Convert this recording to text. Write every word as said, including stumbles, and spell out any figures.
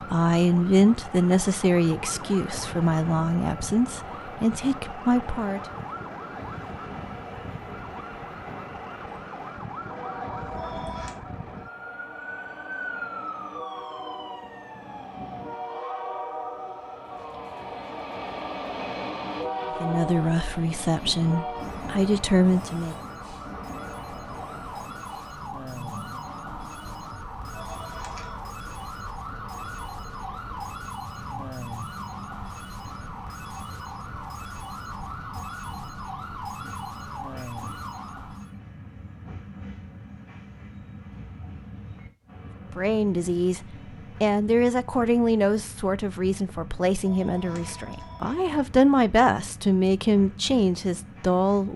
I invent the necessary excuse for my long absence and take my part. Another rough reception. I determined to make. Brain disease, and there is accordingly no sort of reason for placing him under restraint. I have done my best to make him change his dull